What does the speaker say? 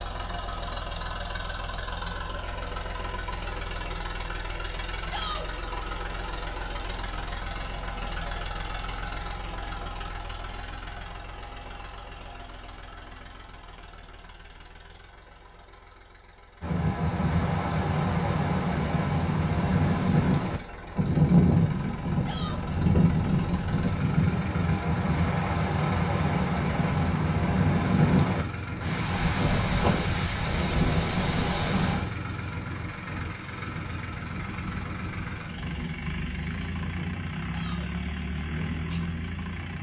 (no speech)